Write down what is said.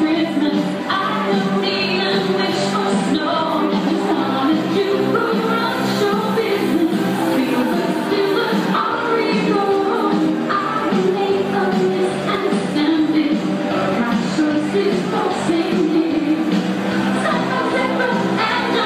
(no speech)